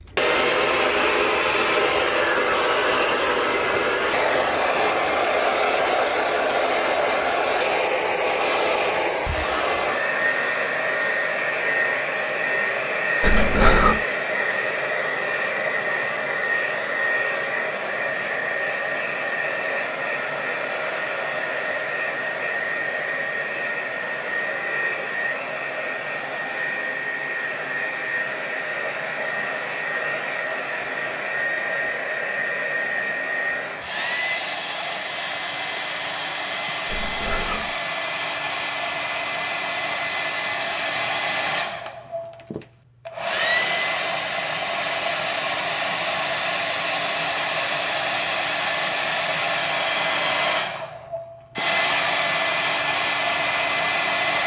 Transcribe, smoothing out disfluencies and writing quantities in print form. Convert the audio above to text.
(no speech)